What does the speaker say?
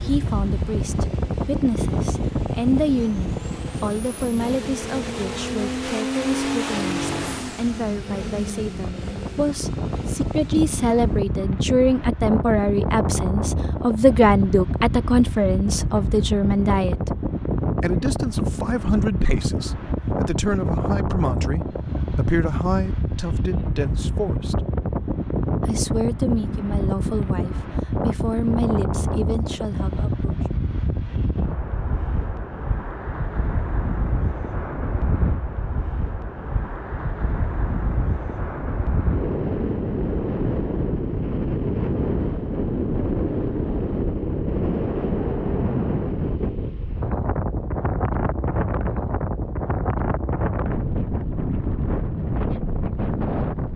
He found the priest, witnesses, and the union, all the formalities of which were carefully scrutinized and verified by Satan, was secretly celebrated during a temporary absence of the Grand Duke at a conference of the German Diet. At a distance of 500 paces, at the turn of a high promontory, appeared a high, tufted, dense forest. I swear to make you my lawful wife before my lips even shall have approached.